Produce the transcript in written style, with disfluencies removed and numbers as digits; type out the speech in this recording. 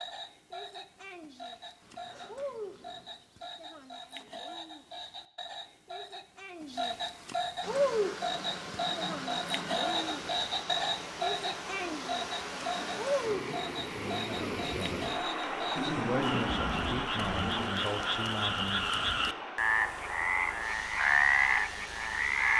There's an engine. Ooh. There's an engine. Ooh. There's an engine. Working such deep times results in madness.